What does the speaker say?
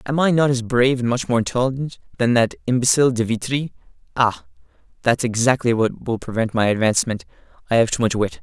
Am I not as brave and much more intelligent than that imbecile de Vitry? Ah, that's exactly what will prevent my advancement. I have too much wit.